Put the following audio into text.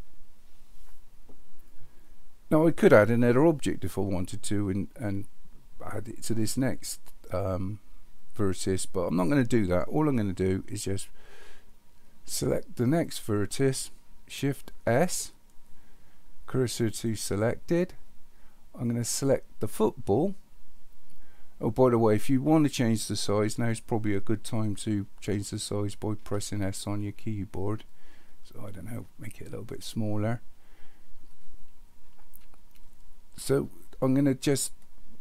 Now I could add another object if I wanted to and add it to this next vertex, but I'm not going to do that. All I'm going to do is just select the next vertex, Shift S, cursor to selected. I'm going to select the football. Oh, by the way, if you want to change the size, now is probably a good time to change the size by pressing S on your keyboard. So I don't know, make it a little bit smaller. So I'm going to just